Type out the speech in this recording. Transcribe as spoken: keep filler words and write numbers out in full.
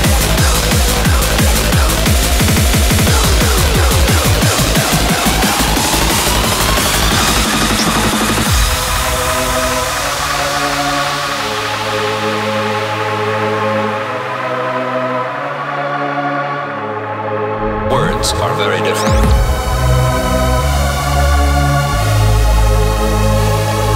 Are very different.